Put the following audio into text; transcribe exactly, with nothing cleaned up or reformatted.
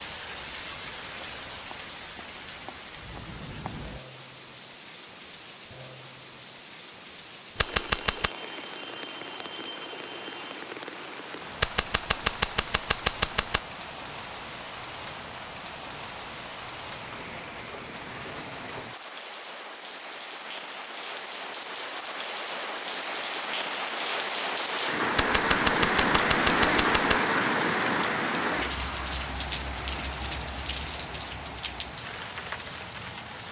(no speech)